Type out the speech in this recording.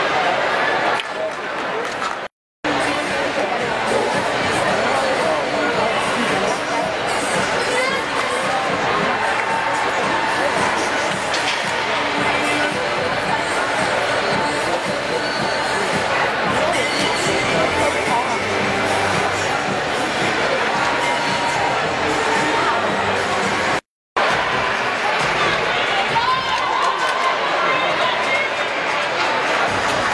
(no speech)